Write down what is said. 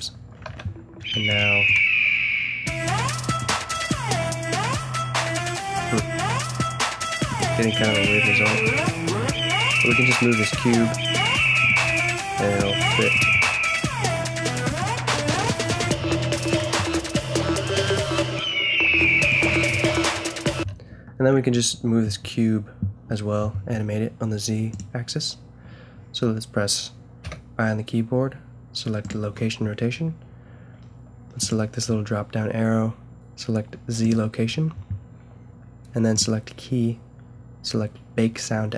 And now... Getting kind of a weird result. But we can just move this cube and it'll fit. And then we can just move this cube as well, animate it on the Z axis. So let's press I on the keyboard, select the location rotation, let's select this little drop down arrow, select Z location, and then select key, select bake sound